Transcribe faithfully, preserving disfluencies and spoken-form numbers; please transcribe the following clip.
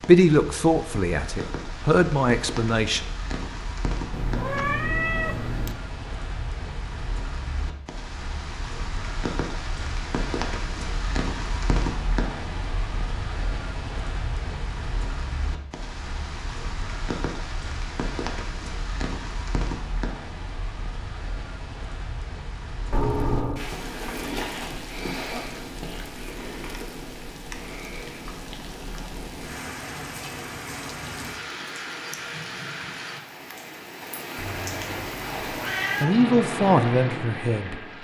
Biddy looked thoughtfully at it, heard my explanation. An evil thought had entered her head.